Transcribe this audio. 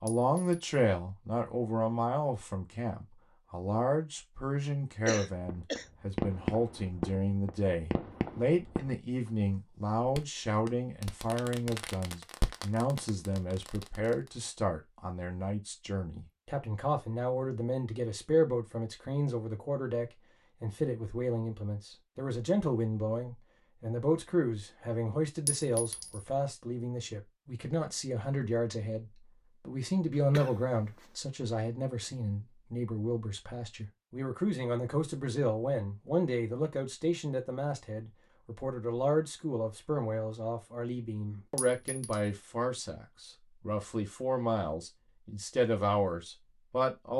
Along the trail, not over a mile from camp, a large Persian caravan has been halting during the day. Late in the evening, loud shouting and firing of guns announces them as prepared to start on their night's journey. Captain Coffin now ordered the men to get a spare boat from its cranes over the quarterdeck and fit it with whaling implements. There was a gentle wind blowing, and the boat's crews, having hoisted the sails, were fast leaving the ship. We could not see 100 yards ahead, but we seemed to be on level ground, such as I had never seen in neighbor Wilbur's pasture. We were cruising on the coast of Brazil when, one day, the lookout stationed at the masthead reported a large school of sperm whales off our lee beam. Reckoned by farsakhs, roughly 4 miles, instead of hours, but